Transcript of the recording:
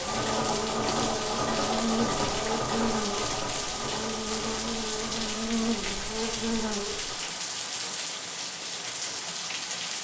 (no speech)